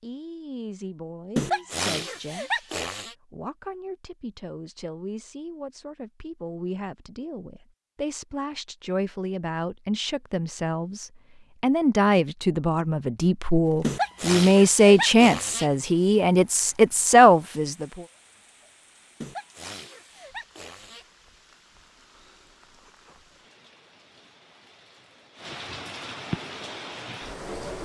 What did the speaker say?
Easy, boys, says Jeff. Walk on your tippy toes till we see what sort of people we have to deal with. They splashed joyfully about and shook themselves, and then dived to the bottom of a deep pool. You may say chance, says he, and itself is the pool.